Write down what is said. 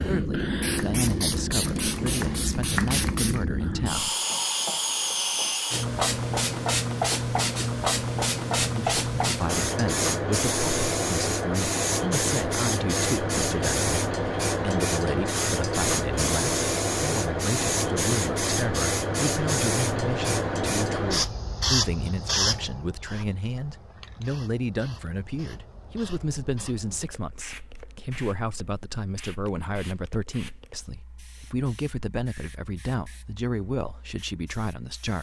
Thirdly, Diana had discovered Lydia had spent the night of the murder in town. By the fence with the Mrs. Green and said, "I do too, Mr. Diana." And with a lady with a fascinating glance, and Rachel with a room of terror, we found direct mission to a tree. Moving in its direction with tray in hand, no Lady Dunfern appeared. He was with Mrs. Bensusan 6 months. Came to her house about the time Mr. Verwin hired number 13. If we don't give her the benefit of every doubt, the jury will, should she be tried on this charge.